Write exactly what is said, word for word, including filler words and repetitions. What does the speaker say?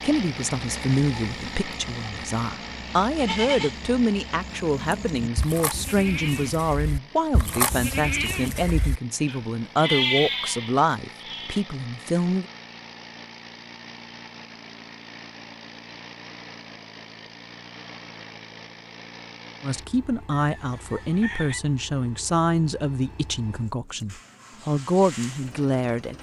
Kennedy was not as familiar with the picture world as I. I had heard of too many actual happenings more strange and bizarre and wildly fantastic than anything conceivable in other walks of life. People in film... must keep an eye out for any person showing signs of the itching concoction. While Gordon, who glared at